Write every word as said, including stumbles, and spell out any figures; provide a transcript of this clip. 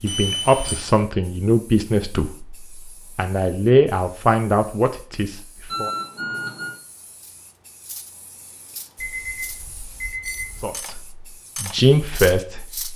You've been up to something you know business to, and I lay I'll find out what it is before. Thought. Gym first,